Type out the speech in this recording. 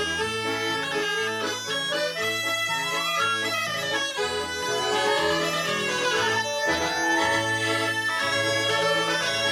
(no speech)